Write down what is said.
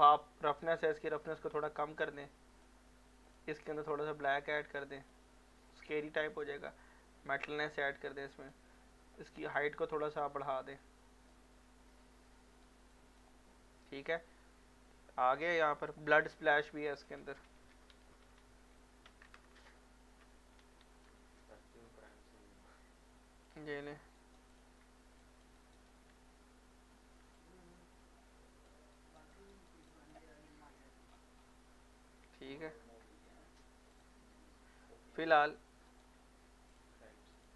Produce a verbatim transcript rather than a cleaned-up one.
आप रफनेस है इसकी रफनेस को थोड़ा कम कर दें, इसके अंदर थोड़ा सा ब्लैक ऐड कर दें, स्केरी टाइप हो जाएगा। मेटलनेस ऐड कर दें इसमें, इसकी हाइट को थोड़ा सा बढ़ा दें, ठीक है। आगे यहाँ पर ब्लड स्प्लैश भी है इसके अंदर, ये ले ठीक है। फिलहाल